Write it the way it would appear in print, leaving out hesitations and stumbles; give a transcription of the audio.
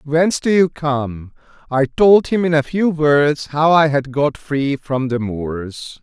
Whence do you come?" I told him in a few words how I had got free from the Moors.